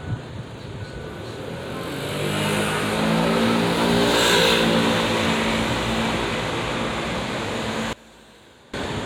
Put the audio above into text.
(no speech)